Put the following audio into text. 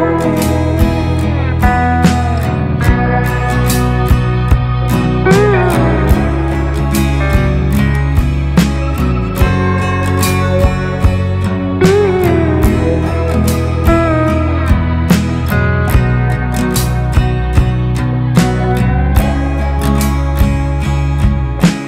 (no speech)